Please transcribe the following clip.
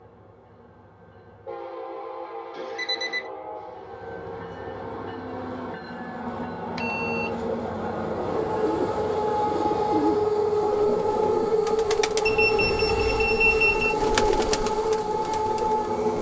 (no speech)